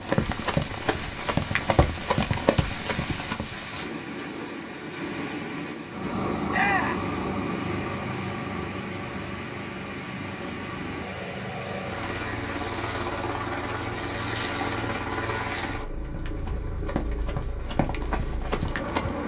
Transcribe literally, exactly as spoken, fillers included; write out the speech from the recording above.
(no speech)